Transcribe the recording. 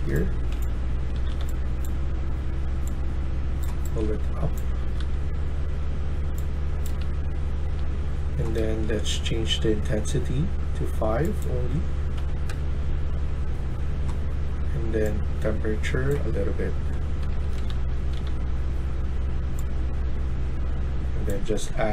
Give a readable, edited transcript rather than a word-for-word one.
here. Pull it up. And then let's change the intensity to 5 only. And then temperature a little bit. And then just add